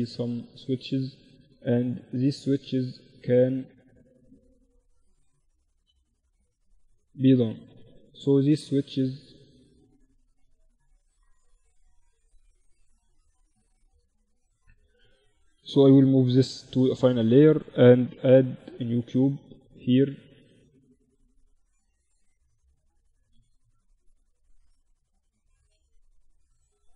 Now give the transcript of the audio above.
some switches, and these switches can be done. So these switches I will move this to a final layer and add a new cube here.